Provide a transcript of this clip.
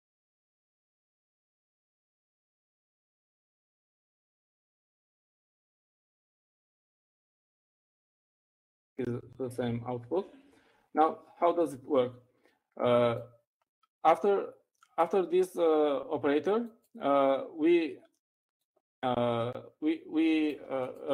is the same output. Now, how does it work? After this operator, we